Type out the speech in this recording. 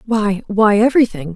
Why everything?